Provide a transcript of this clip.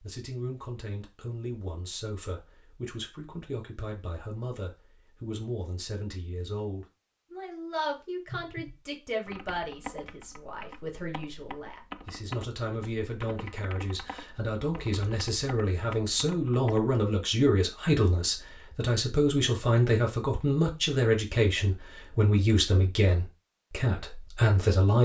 The sitting room contained only one sofa, which was frequently occupied by her mother, who was more than 70 years old. "My love, you contradict everybody," said his wife, with her usual laugh. "This is not a time of year for donkey carriages, and our donkeys are necessarily having so long a run of luxurious idleness, that I suppose we shall find they have forgotten much of their education when we use them again. Cat, and that a live